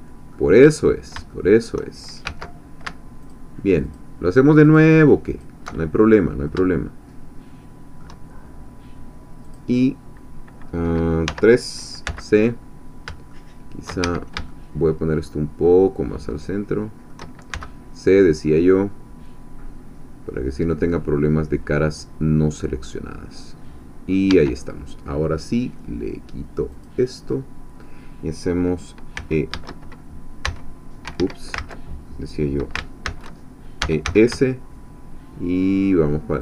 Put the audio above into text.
Por eso es. Bien, ¿lo hacemos de nuevo o qué? No hay problema. Y 3C. Quizá voy a poner esto un poco más al centro. C, decía yo, para que así no tenga problemas de caras no seleccionadas. Y ahí estamos. Ahora sí, le quito esto y hacemos decía yo ES, y vamos